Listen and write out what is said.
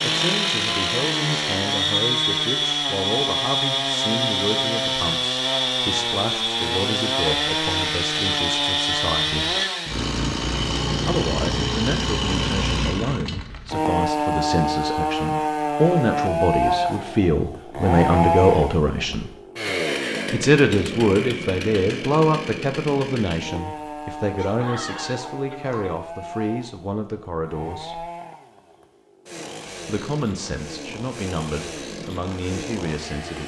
The changes he held in his hand a hose with which, while all the harpies assumed the working of the pumps, he splashed the waters of death upon the best interests of society. Otherwise, the natural gravitation alone sufficed for the senses' action. All natural bodies would feel when they undergo alteration. Its editors would, if they dared, blow up the capital of the nation if they could only successfully carry off the frieze of one of the corridors. The common sense should not be numbered among the inferior sensitive